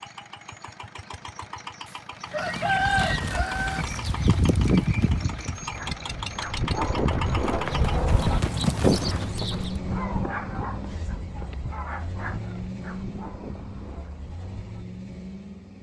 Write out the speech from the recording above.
(no speech)